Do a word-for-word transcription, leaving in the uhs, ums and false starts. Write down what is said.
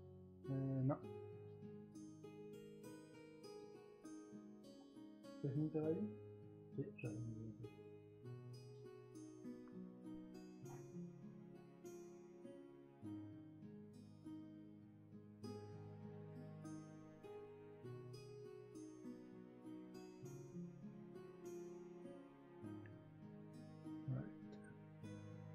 Euh, non. T'as fini de travailler? Ok, j'arrive.